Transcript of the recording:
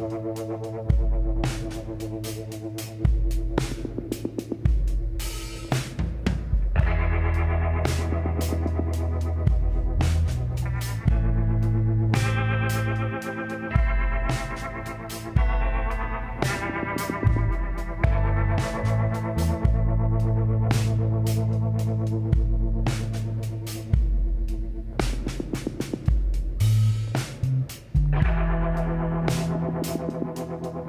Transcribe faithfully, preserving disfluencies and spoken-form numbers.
(no speech)